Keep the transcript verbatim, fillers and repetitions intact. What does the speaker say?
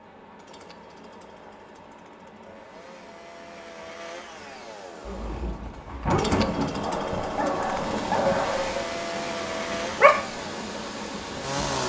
(no speech)